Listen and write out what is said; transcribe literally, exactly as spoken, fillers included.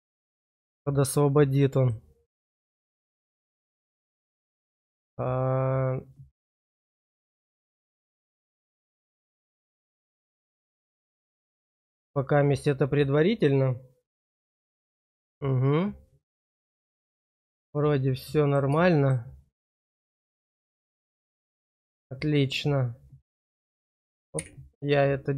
Подосвободит он. А... Пока месть это предварительно. Угу. Вроде все нормально. Отлично. Оп, я это